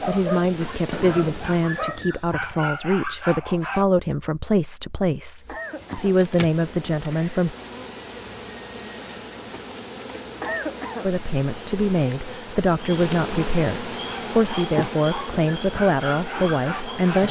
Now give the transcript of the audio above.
but his mind was kept busy with plans to keep out of Saul's reach, for the king followed him from place to place. He was the name of the gentleman from for the payment to be made. The doctor was not prepared. Horsey therefore claimed the collateral, the wife, and thus